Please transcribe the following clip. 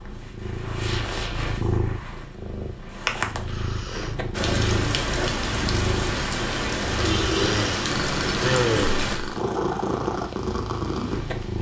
(no speech)